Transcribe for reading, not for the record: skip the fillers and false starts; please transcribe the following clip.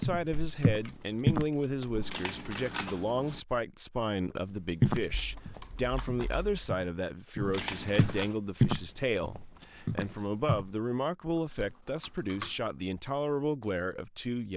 side of his head and mingling with his whiskers projected the long spiked spine of the big fish. Down from the other side of that ferocious head dangled the fish's tail. And from above, the remarkable effect thus produced shot the intolerable glare of two